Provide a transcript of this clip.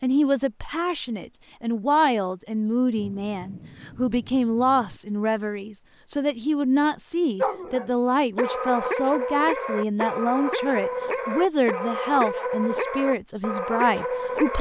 And he was a passionate and wild and moody man who became lost in reveries, so that he would not see that the light which fell so ghastly in that lone turret withered the health and the spirits of his bride, who